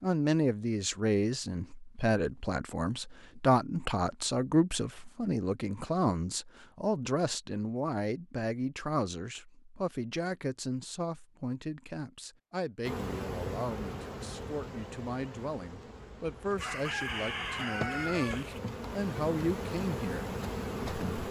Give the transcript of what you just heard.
On many of these raised and padded platforms, Dot and Tot saw groups of funny-looking clowns, all dressed in wide, baggy trousers, puffy jackets, and soft-pointed caps. "I beg you will allow me to escort you to my dwelling, but first I should like to know your names and how you came here."